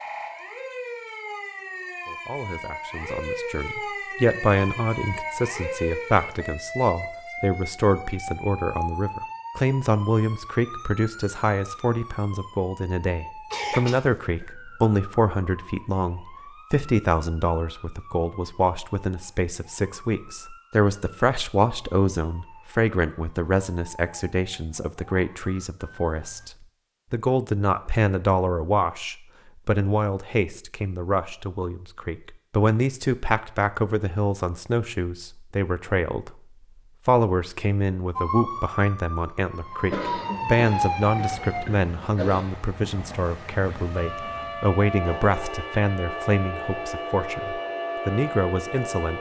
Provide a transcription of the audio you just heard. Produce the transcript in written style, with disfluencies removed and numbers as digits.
all his actions on this journey. Yet by an odd inconsistency of fact against law, they restored peace and order on the river. Claims on Williams Creek produced as high as 40 pounds of gold in a day. From another creek, only 400 feet long, $50,000 worth of gold was washed within a space of 6 weeks. There was the fresh-washed ozone, fragrant with the resinous exudations of the great trees of the forest. The gold did not pan $1 a wash, but in wild haste came the rush to Williams Creek. But when these two packed back over the hills on snowshoes, they were trailed. Followers came in with a whoop behind them on Antler Creek. Bands of nondescript men hung round the provision store of Caribou Lake, awaiting a breath to fan their flaming hopes of fortune. The Negro was insolent